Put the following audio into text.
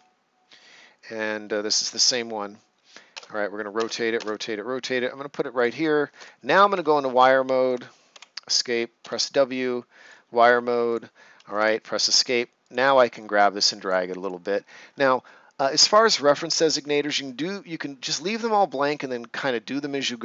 And this is the same one. All right, we're going to rotate it, rotate it, rotate it. I'm going to put it right here. Now I'm going to go into wire mode, escape, press W, wire mode. All right, press escape. Now I can grab this and drag it a little bit. Now, as far as reference designators, you can just leave them all blank and then kind of do them as you go.